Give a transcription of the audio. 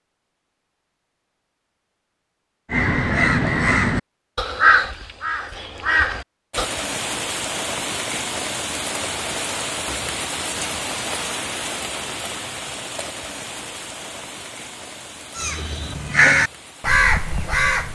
(no speech)